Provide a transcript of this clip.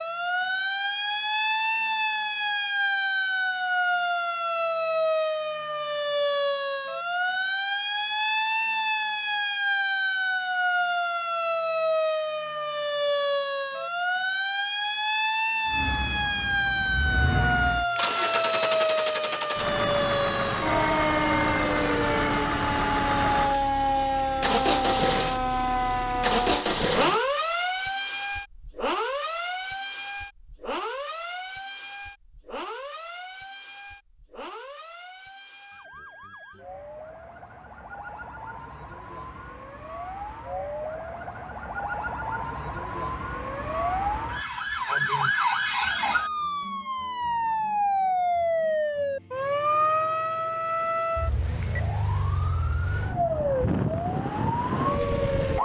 (no speech)